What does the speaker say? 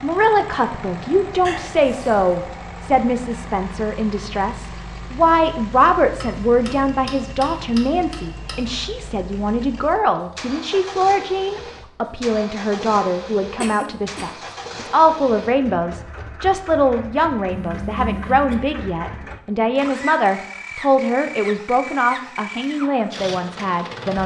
Marilla Cuthbert, you don't say so, said Mrs. Spencer in distress. Why, Robert sent word down by his daughter, Nancy, and she said you wanted a girl, didn't she, Flora Jane? Appealing to her daughter, who had come out to the steps. It's all full of rainbows, just little young rainbows that haven't grown big yet, and Diana's mother told her it was broken off a hanging lamp they once had, then